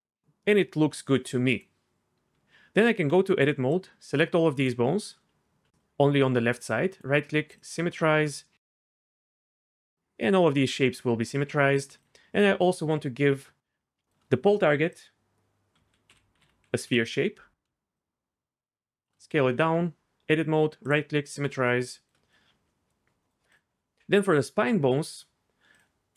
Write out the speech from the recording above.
and it looks good to me. Then I can go to edit mode, select all of these bones, only on the left side, right click, symmetrize, and all of these shapes will be symmetrized. And I also want to give the pole target a sphere shape. Scale it down, edit mode, right click, symmetrize. Then for the spine bones,